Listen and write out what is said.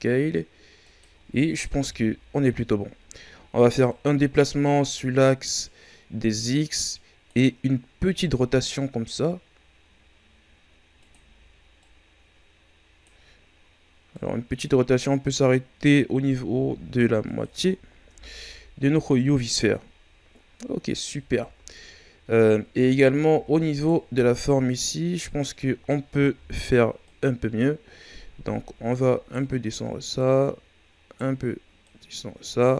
scale. Et je pense qu'on est plutôt bon. On va faire un déplacement sur l'axe des X et une petite rotation comme ça. Alors une petite rotation, on peut s'arrêter au niveau de la moitié de notre UV sphère. Ok, super. Et également au niveau de la forme ici, je pense qu'on peut faire un peu mieux. Donc on va un peu descendre ça, un peu descendre ça.